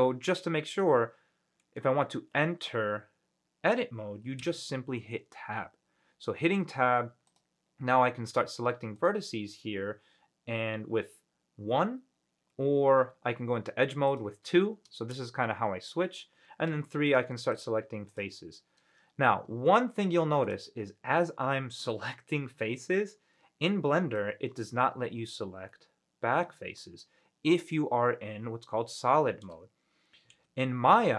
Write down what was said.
So just to make sure, if I want to enter edit mode, you just simply hit tab. So hitting tab, now I can start selecting vertices here, and with 1, or I can go into edge mode with 2. So this is kind of how I switch. And then 3, I can start selecting faces. Now, one thing you'll notice is as I'm selecting faces, in Blender, it does not let you select back faces if you are in what's called solid mode. In Maya,